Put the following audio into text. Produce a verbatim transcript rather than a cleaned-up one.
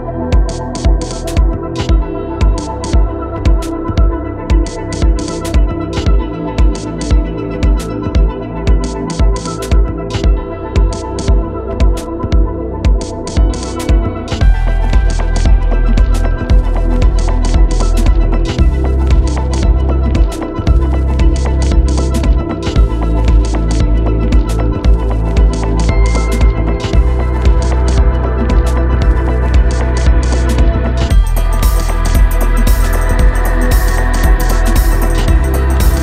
(no speech)